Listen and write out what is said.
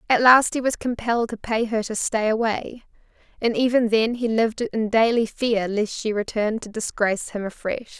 At last he was compelled to pay her to stay away, and even then he lived in daily fear lest she return to disgrace him afresh.